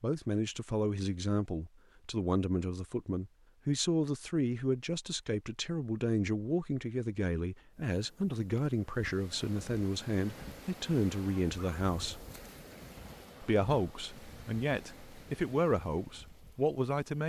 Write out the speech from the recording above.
Both managed to follow his example, to the wonderment of the footman, who saw the three who had just escaped a terrible danger walking together gaily as, under the guiding pressure of Sir Nathaniel's hand, they turned to re-enter the house. Be a hoax, and yet, if it were a hoax, what was I to make?